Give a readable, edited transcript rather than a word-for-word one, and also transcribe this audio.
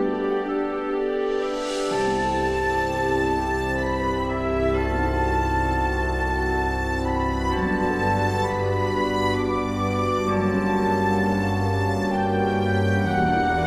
(no speech)